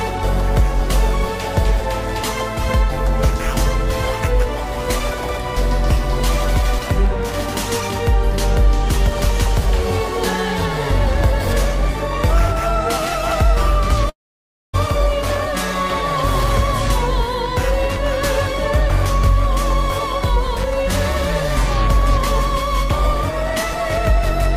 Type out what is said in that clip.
(no speech)